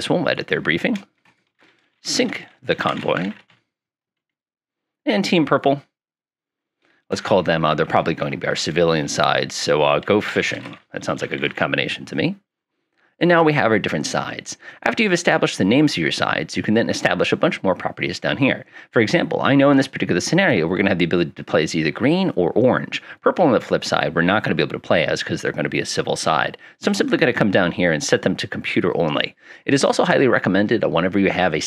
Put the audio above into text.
This won't edit their briefing. Sync the convoy. And Team Purple. Let's call them, they're probably going to be our civilian side, so go fishing. That sounds like a good combination to me. And now we have our different sides. After you've established the names of your sides, you can then establish a bunch more properties down here. For example, I know in this particular scenario, we're going to have the ability to play as either green or orange. Purple on the flip side, we're not going to be able to play as because they're going to be a civil side. So I'm simply going to come down here and set them to computer only. It is also highly recommended that whenever you have a